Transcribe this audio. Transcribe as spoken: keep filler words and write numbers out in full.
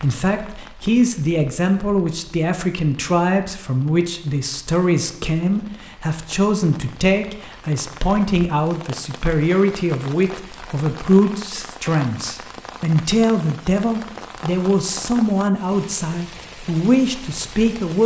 In fact, he is the example which the African tribes from which these stories came have chosen to take as pointing out the superiority of wit over brute strength. Until the devil, there was someone outside who wished to speak a